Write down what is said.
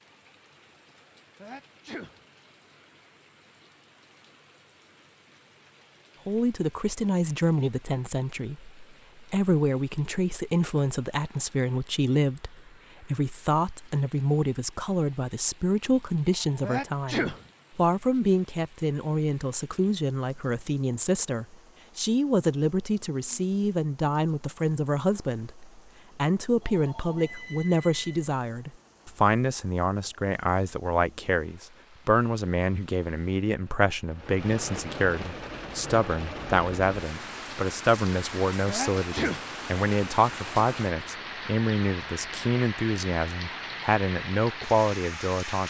Wholly to the Christianized Germany of the 10th century. Everywhere we can trace the influence of the atmosphere in which she lived. Every thought and every motive is colored by the spiritual conditions of her time. Far from being kept in oriental seclusion like her Athenian sister, she was at liberty to receive and dine with the friends of her husband, and to appear in public whenever she desired. Fineness in the honest gray eyes that were like Carrie's. Byrne was a man who gave an immediate impression of bigness and security. Stubborn, that was evident, but his stubbornness wore no solidity, and when he had talked for 5 minutes, Amory knew that this keen enthusiasm had in it no quality of dilettante